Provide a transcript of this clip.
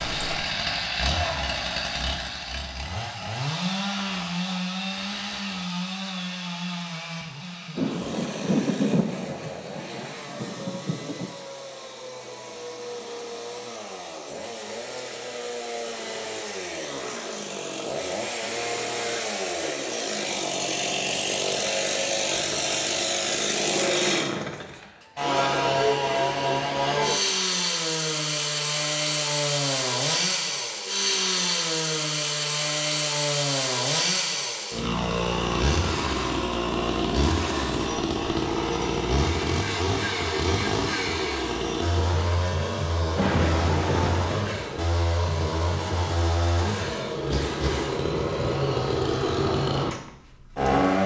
(no speech)